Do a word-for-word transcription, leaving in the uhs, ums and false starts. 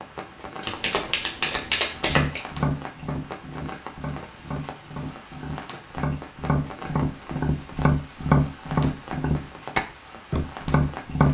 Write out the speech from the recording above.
(no speech)